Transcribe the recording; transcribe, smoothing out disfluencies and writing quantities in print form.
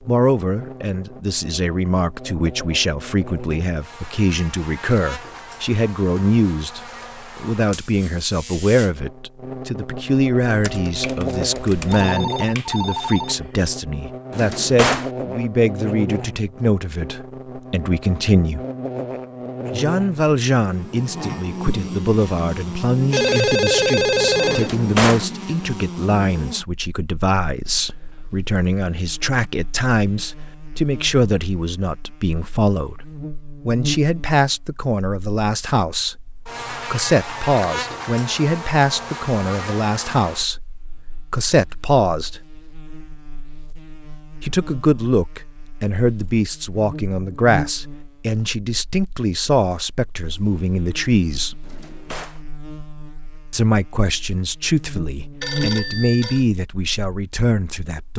Moreover, and this is a remark to which we shall frequently have occasion to recur, she had grown used, without being herself aware of it, to the peculiarities of this good man and to the freaks of destiny. That said, we beg the reader to take note of it, and we continue. Jean Valjean instantly quitted the boulevard and plunged into the streets, taking the most intricate lines which he could devise, returning on his track at times to make sure that he was not being followed. When she had passed the corner of the last house, Cosette paused. When she had passed the corner of the last house, Cosette paused. She took a good look and heard the beasts walking on the grass, and she distinctly saw spectres moving in the trees. Answer my questions truthfully, and it may be that we shall return through that door.